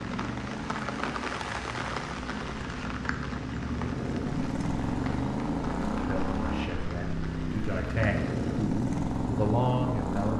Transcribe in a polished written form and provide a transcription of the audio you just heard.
Tank with a long